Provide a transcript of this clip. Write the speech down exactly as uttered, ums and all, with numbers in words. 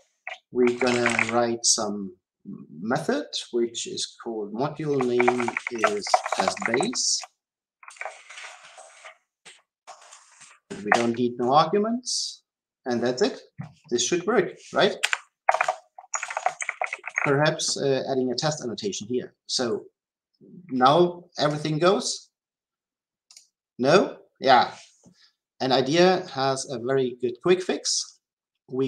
we're gonna write some method which is called module name is test base. We don't need no arguments, and that's it. This should work, right? Perhaps uh, adding a test annotation here. So now everything goes. No? Yeah. An idea has a very good quick fix. We